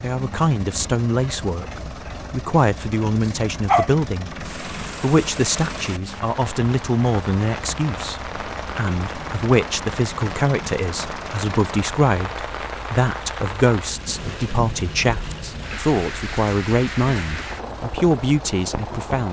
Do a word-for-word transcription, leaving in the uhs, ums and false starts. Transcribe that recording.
They are a kind of stone lacework, required for the ornamentation of the building, for which the statues are often little more than an excuse, and of which the physical character is, as above described, that of ghosts of departed shafts. Thoughts require a great mind, and pure beauty is a profound